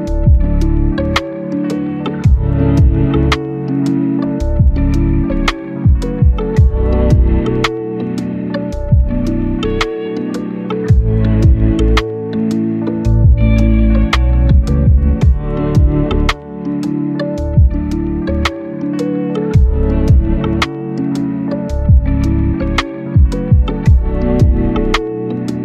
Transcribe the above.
(no speech)